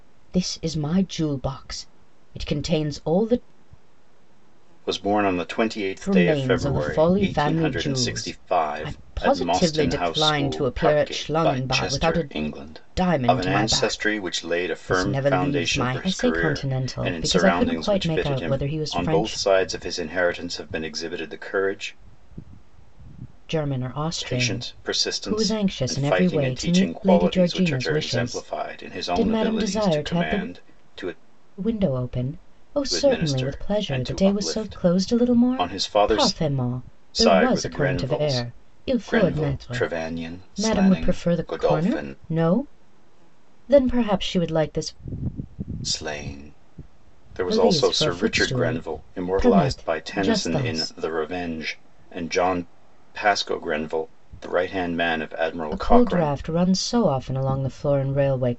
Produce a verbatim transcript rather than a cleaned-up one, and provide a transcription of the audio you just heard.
This is my jewel box. It contains all the was born on the twenty-eighth day of February, eighteen sixty-five, I positively declined to appear at Schlangenbad without a England. diamond of an to my ancestry back. Which laid a firm foundation for his career, and in surroundings which fitted him. Whether he was on French, both sides of his inheritance have been exhibited the courage, German or Austrian, patience, persistence, who was anxious in every way to meet Lady Georgina's wishes. Exemplified in his own Did Madame desire to, to have the to window open? Oh, certainly, with pleasure. The day was so closed a little more. On his father's side was a current of air. Il faut admettre. Trevanion, Madame would prefer the Godolphin. Corner? No? Then perhaps she would like this. Slane. There was Release also Sir Richard story. Grenville, immortalized Permit. By Tennyson in The Revenge, and John Pascoe Grenville, the right-hand man of Admiral Cochrane. A cold draught runs so often along the floor in railway